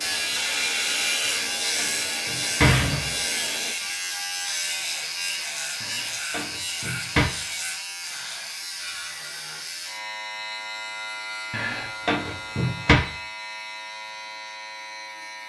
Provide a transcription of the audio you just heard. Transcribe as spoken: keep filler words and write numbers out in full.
(no speech)